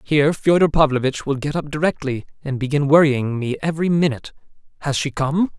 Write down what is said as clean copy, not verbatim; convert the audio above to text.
Here Fyodor Pavlovitch will get up directly and begin worrying me every minute. Has she come?